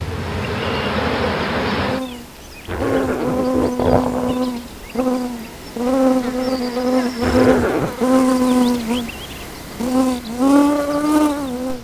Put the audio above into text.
(no speech)